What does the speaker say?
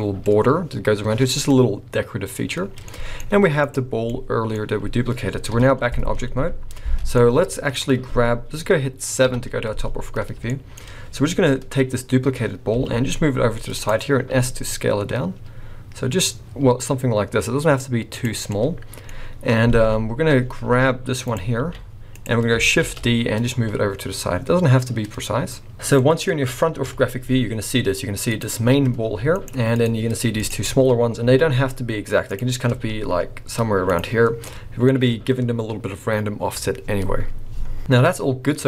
little border that goes around it. It's just a little decorative feature. And we have the ball earlier that we duplicated. So we're now back in object mode. So let's actually let's go hit 7 to go to our top orthographic view. So we're just going to take this duplicated ball and just move it over to the side here, and S to scale it down. So just something like this. It doesn't have to be too small. And we're going to grab this one here, and we're going to go Shift D and just move it over to the side. It doesn't have to be precise. So once you're in your front orthographic view, you're going to see this. You're going to see this main ball here, and then you're going to see these two smaller ones, and they don't have to be exact. They can just kind of be like somewhere around here. We're going to be giving them a little bit of random offset anyway. Now that's all good so